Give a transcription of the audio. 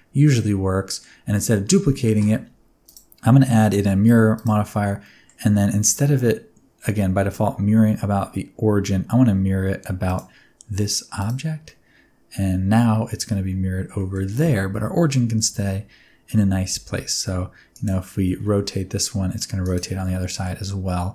usually works. And instead of duplicating it, I'm going to add in a mirror modifier. And then instead of it, again, by default, mirroring about the origin, I want to mirror it about this object. And now it's going to be mirrored over there, but our origin can stay in a nice place. So, if we rotate this one, it's going to rotate on the other side as well.